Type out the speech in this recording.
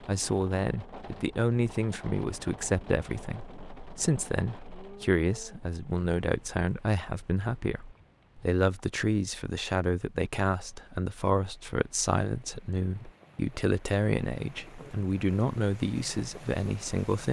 I saw then that the only thing for me was to accept everything. Since then, curious as it will no doubt sound, I have been happier. They loved the trees for the shadow that they cast, and the forest for its silence at noon. Utilitarian age, and we do not know the uses of any single thing.